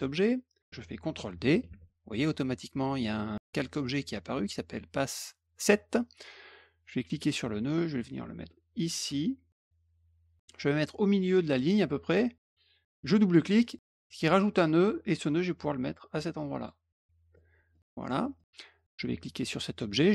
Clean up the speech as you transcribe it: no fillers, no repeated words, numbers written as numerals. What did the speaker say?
objet, je fais CTRL-D, vous voyez automatiquement il y a un calque objet qui est apparu qui s'appelle passe 7. Je vais cliquer sur le nœud, je vais venir le mettre ici, je vais mettre au milieu de la ligne à peu près, je double-clique, ce qui rajoute un nœud, et ce nœud je vais pouvoir le mettre à cet endroit-là. Voilà, je vais cliquer sur cet objet,